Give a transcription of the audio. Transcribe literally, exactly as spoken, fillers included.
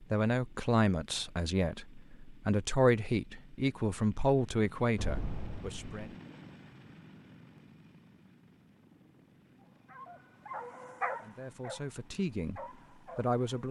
There were no climates as yet, and a torrid heat, equal from pole to equator, was spread. And therefore so fatiguing that I was obliged